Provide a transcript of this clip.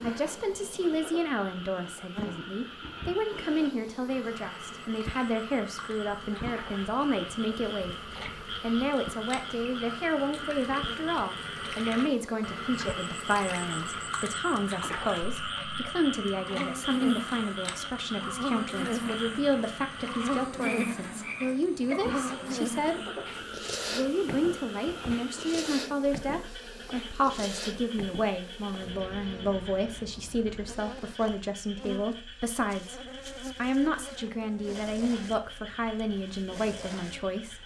"I've just been to see Lizzie and Ellen," Doris said presently. "They wouldn't come in here till they were dressed, and they've had their hair screwed up in hairpins all night to make it wave. And now it's a wet day, their hair won't wave after all, and their maid's going to pinch it with the fire irons. The tongs, I suppose." He clung to the idea that some indefinable expression of his countenance would reveal the fact of his guilt or innocence. "Will you do this?" she said. "Will you bring to light the mystery of my father's death?" "My papa is to give me away," murmured Laura in a low voice as she seated herself before the dressing table. "Besides, I am not such a grandee that I need look for high lineage in the wife of my choice."